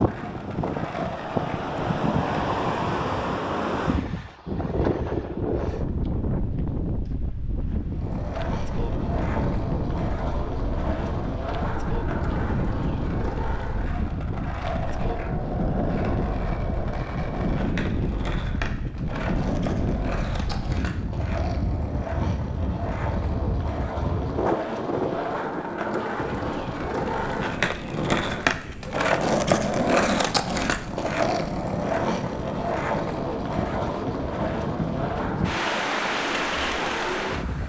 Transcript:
Let's go. Let's go. Let's go.